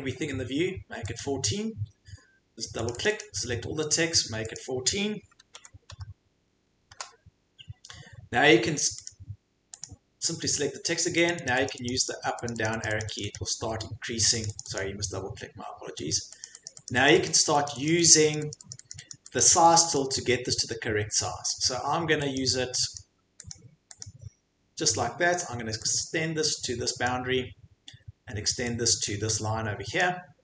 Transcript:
everything in the view, make it 14. Just double click, select all the text, make it 14. Now you can simply select the text again. Now you can use the up and down arrow key. It will start increasing. Sorry, you must double click, my apologies. Now you can start using the size tool to get this to the correct size. So I'm going to use it just like that. I'm going to extend this to this boundary and extend this to this line over here.